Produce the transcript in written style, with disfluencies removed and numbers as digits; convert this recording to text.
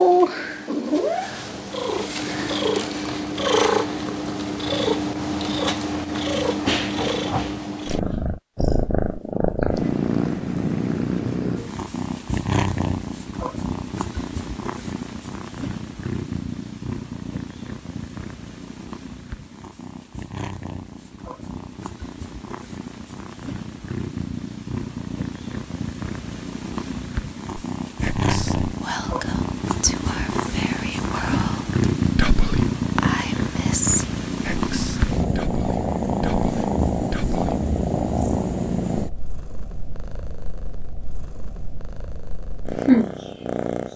(no speech)